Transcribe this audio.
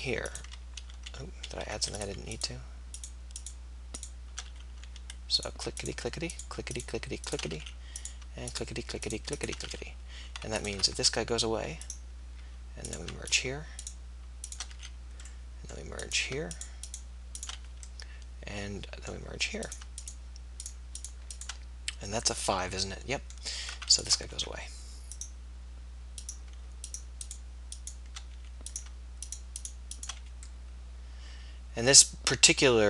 here. Oh, did I add something I didn't need to? So clickety clickety, clickety clickety clickety, and clickety clickety clickety clickety. And that means that this guy goes away, and then we merge here, and then we merge here, and then we merge here. And that's a 5, isn't it? Yep. So this guy goes away. And this particular